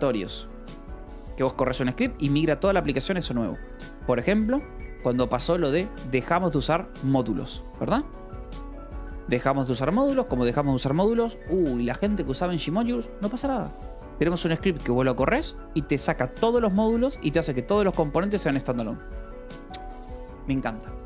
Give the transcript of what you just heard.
aleatorios. Que vos corres un script y migra toda la aplicación a eso nuevo. Por ejemplo, cuando pasó lo de dejamos de usar módulos, ¿verdad? Dejamos de usar módulos, como dejamos de usar módulos, la gente que usaba en Gmodules, no pasa nada. Tenemos un script que vos lo corres y te saca todos los módulos y te hace que todos los componentes sean standalone. Me encanta.